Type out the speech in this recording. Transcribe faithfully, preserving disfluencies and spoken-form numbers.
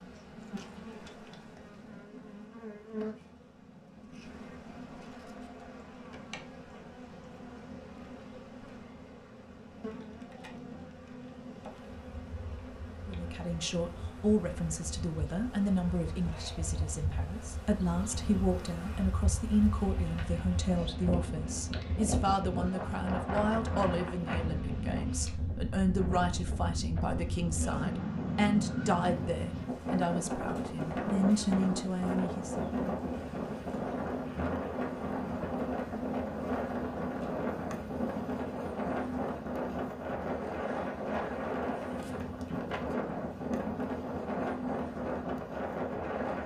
Cutting short all references to the weather and the number of English visitors in Paris. At last he walked out and across the inner courtyard of the hotel to the office. His father won the crown of Wild Olive in the Olympic Games and earned the right of fighting by the king's side and died there, and I was proud of him. Then turning to Ione, he said,